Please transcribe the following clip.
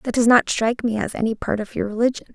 That does not strike me as any part of your religion.